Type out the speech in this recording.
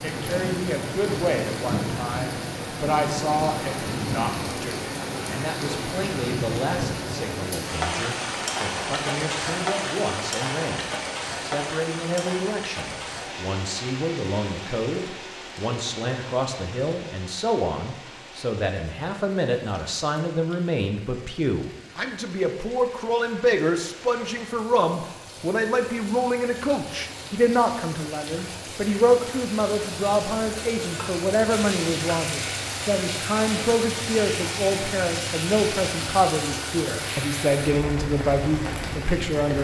It carried me a good way at one time, but I saw it not do. And that was plainly the last signal of danger. The Buccaneers turned up once and ran, separating in every direction. One seaward along the cove, one slant across the hill, and so on, so that in half a minute not a sign of them remained but Pew. I'm to be a poor crawling beggar sponging for rum when I might be rolling in a coach. He did not come to London, but he wrote to his mother to draw upon his agent for whatever money was wanted, so that his kind broken spirit of old parents had no present poverty to fear. As he said, getting into the buggy, the picture under